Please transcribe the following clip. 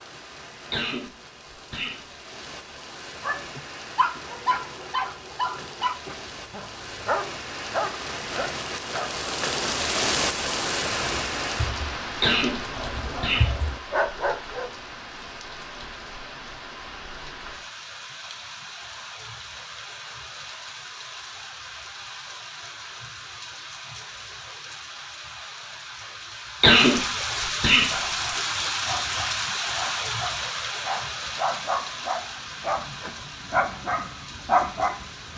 (no speech)